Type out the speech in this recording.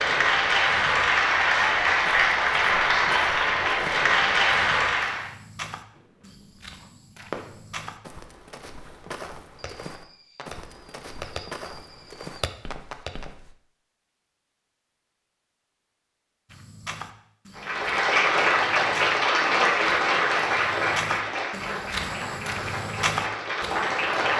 (no speech)